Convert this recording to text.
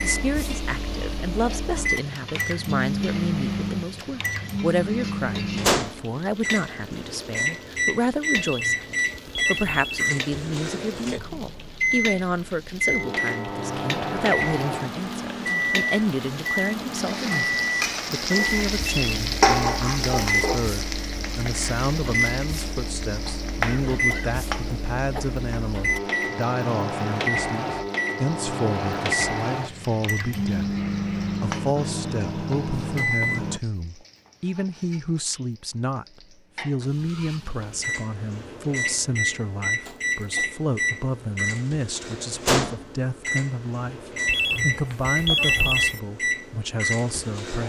The spirit is active and loves best to inhabit those minds where it may meet with the most work. Whatever your crime may be for, I would not have you despair, but rather rejoice at it, for perhaps it may be the means of your being called. He ran on for a considerable time with this king, without waiting for an answer, and ended in declaring himself innocent. The clinking of a chain being undone was heard, and the sound of a man's footsteps, mingled with that of the pads of an animal, died off in the distance. Henceforward the slightest fall would be death. A false step opened for him a tomb. Even he who sleeps not feels a medium press upon him, full of sinister life. Vapors float above them in a mist which is both of death and of life, and combined with the possible, which has also, perhaps,